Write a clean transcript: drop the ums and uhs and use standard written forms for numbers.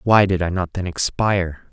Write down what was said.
Why did I not then expire?